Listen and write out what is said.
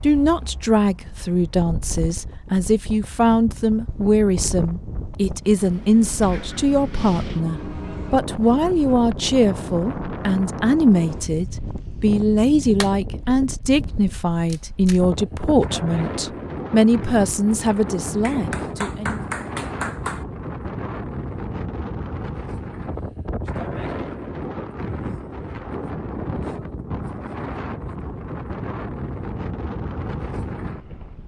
Do not drag through dances as if you found them wearisome. It is an insult to your partner. But while you are cheerful and animated, be ladylike and dignified in your deportment. Many persons have a dislike to any...